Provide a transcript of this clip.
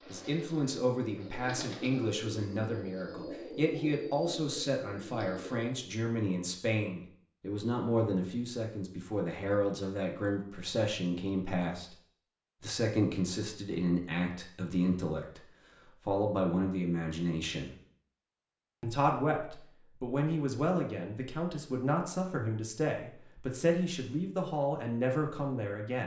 His influence over the impassive English was another miracle, yet he had also set on fire France, Germany, and Spain. It was not more than a few seconds before the heralds of that grim procession came past. The second consisted in an act of the intellect, followed by one of the imagination. And Tod wept, but when he was well again, the Countess would not suffer him to stay, but said he should leave the hall and never come there again.